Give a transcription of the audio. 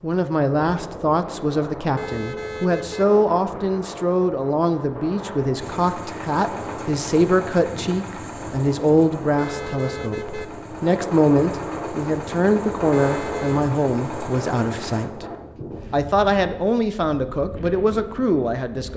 One of my last thoughts was of the captain, who had so often strode along the beach with his cocked hat, his saber-cut cheek, and his old brass telescope. Next moment, we had turned the corner and my home was out of sight. I thought I had only found a cook, but it was a crew I had discovered.